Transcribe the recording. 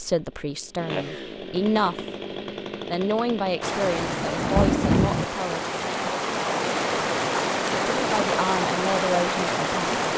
said the priest sternly. Enough. Then, knowing by experience that his voice had not the power to took her by the arm and led her out into the passage.